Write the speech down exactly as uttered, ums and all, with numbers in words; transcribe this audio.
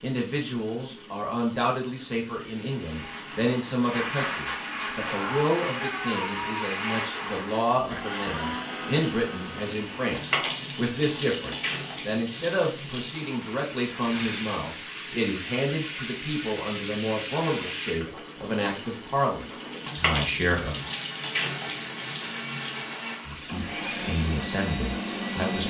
individuals are undoubtedly safer in England than in some other countries, but the will of the king is as much the law of the land in Britain as in France, with this difference, that instead of proceeding directly from his mouth, it is handed to the people under the more formidable shape of an act of parliament. It's my share of a seat in the assembly. I was